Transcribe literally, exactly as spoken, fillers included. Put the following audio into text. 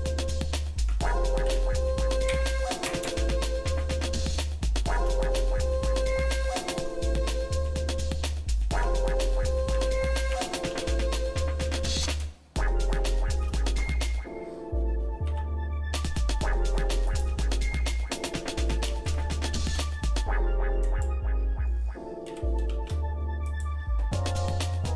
(no speech)